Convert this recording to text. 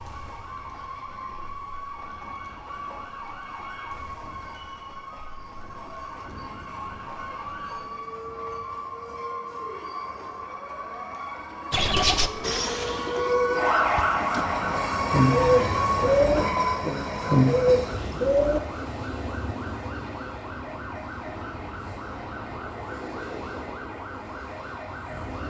(no speech)